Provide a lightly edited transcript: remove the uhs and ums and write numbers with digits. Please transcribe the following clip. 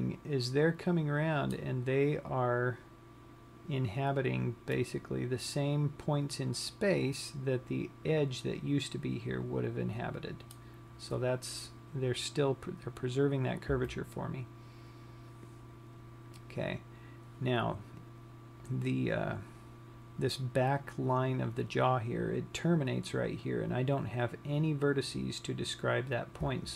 is they're coming around and they are inhabiting basically the same points in space that the edge that used to be here would have inhabited. So they're preserving that curvature for me. Okay, now this back line of the jaw here, it terminates right here, and I don't have any vertices to describe that point.